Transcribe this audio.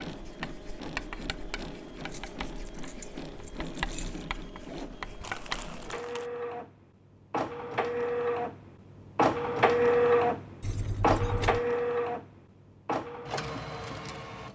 (no speech)